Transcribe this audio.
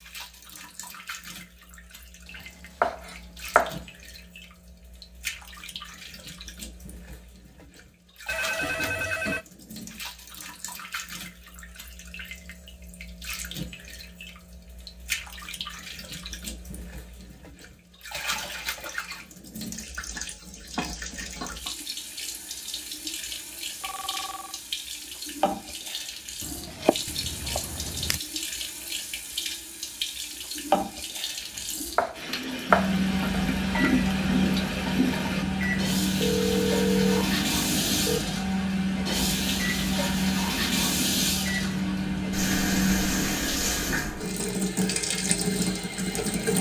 (no speech)